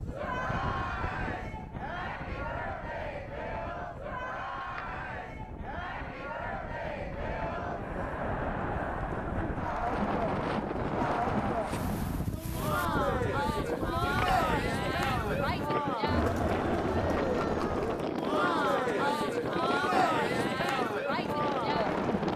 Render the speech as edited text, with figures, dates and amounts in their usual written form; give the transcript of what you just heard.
(no speech)